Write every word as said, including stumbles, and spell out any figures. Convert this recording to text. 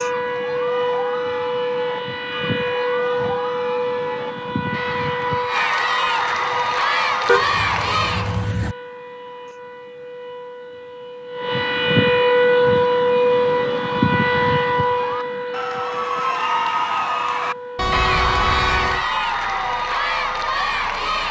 (no speech)